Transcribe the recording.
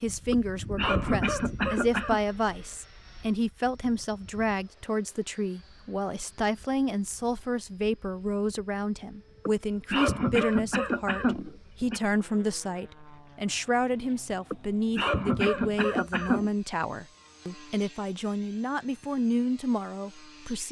His fingers were compressed, as if by a vice, and he felt himself dragged towards the tree, while a stifling and sulphurous vapor rose around him. With increased bitterness of heart, he turned from the sight, and shrouded himself beneath the gateway of the Norman Tower. And if I join you not before noon tomorrow, proceed